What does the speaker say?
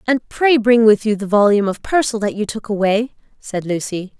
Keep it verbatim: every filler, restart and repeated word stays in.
"And pray bring with you the volume of Purcell that you took away," said Lucy.